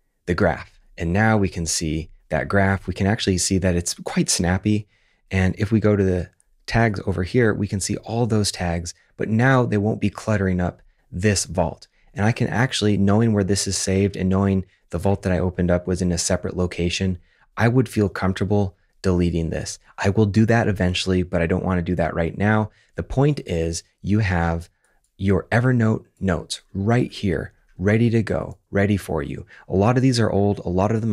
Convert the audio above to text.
the graph. And now we can see that graph. We can actually see that it's quite snappy. And if we go to the tags over here, we can see all those tags, but now they won't be cluttering up this vault. And I can actually, knowing where this is saved and knowing the vault that I opened up was in a separate location, I would feel comfortable deleting this. I will do that eventually, but I don't want to do that right now. The point is you have your Evernote notes right here, ready to go, ready for you. A lot of these are old, a lot of them